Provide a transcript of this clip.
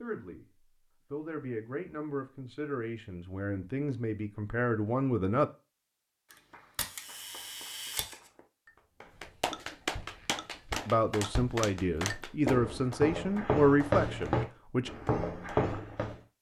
Thirdly, though there be a great number of considerations wherein things may be compared one with another, about those simple ideas, either of sensation or reflection, which